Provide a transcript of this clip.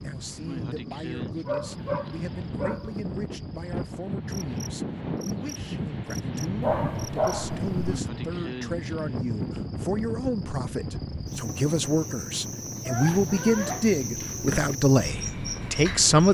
Now, seeing that by your goodness we have been greatly enriched by our former dreams, we wish, in gratitude, to bestow this third treasure on you for your own profit. So give us workers, and we will begin to dig without delay. Take some of